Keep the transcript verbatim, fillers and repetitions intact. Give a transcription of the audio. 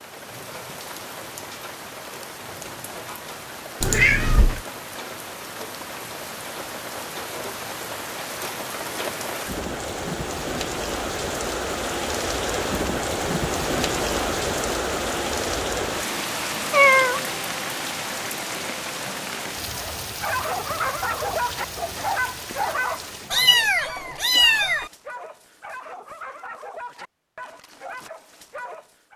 (no speech)